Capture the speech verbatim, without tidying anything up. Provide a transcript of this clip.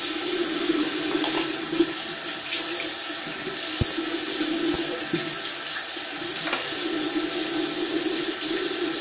(no speech)